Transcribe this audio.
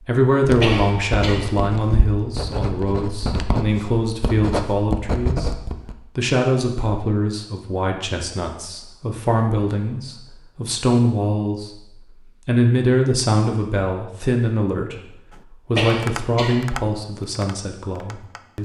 Everywhere there were long shadows lying on the hills, on the roads, on the enclosed fields of olive trees. The shadows of poplars, of wide chestnuts, of farm buildings, of stone walls, and in midair the sound of a bell, thin and alert, was like the throbbing pulse of the sunset glow.